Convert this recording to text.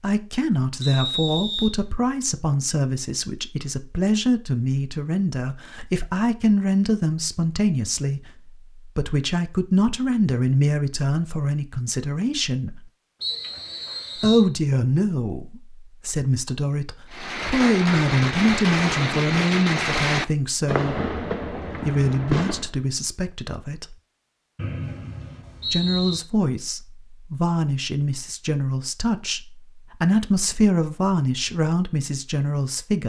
I cannot, therefore, put a price upon services which it is a pleasure to me to render, if I can render them spontaneously, but which I could not render in mere return for any consideration." "Oh dear, no," said Mr. Dorrit. "Pray, madam, do not imagine for a moment that I think so." He really blushed to be suspected of it. General's voice, varnish in Mrs. General's touch, an atmosphere of varnish round Mrs. General's figure,